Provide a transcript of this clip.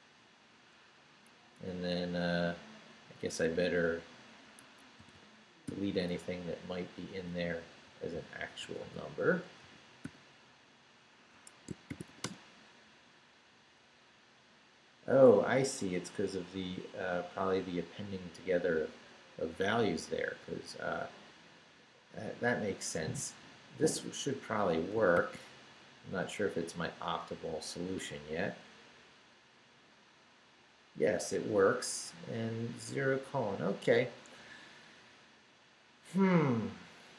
And then I guess I better delete anything that might be in there as an actual number. Oh, I see. It's because of the probably the appending together of values there, because that makes sense. This should probably work. I'm not sure if it's my optimal solution yet. Yes, it works. And 0 colon. Okay.